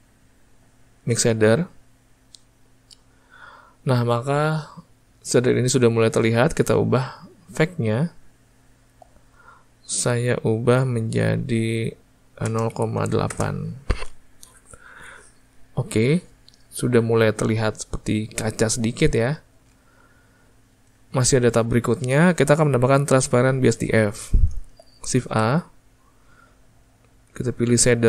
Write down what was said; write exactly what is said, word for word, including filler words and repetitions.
mix header. Nah, maka shader ini sudah mulai terlihat. Kita ubah fake-nya. Saya ubah menjadi nol koma delapan. Oke, sudah mulai terlihat seperti kaca sedikit ya. Masih ada tab berikutnya, kita akan menambahkan transparent B S D F. Shift A. Kita pilih shader